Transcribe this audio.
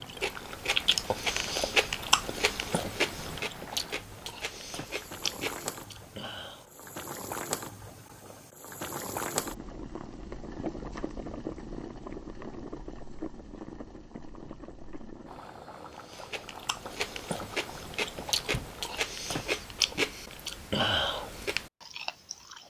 (no speech)